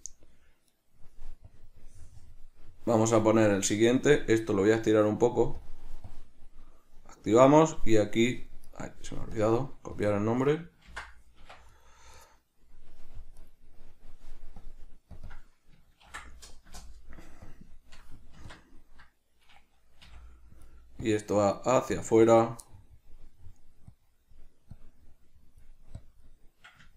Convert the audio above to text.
Vamos a poner el siguiente. Esto lo voy a estirar un poco. Activamos y aquí... Ay, se me ha olvidado copiar el nombre. Y esto va hacia afuera.